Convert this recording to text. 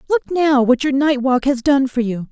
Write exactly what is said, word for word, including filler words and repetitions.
Look now what your night walk has done for you.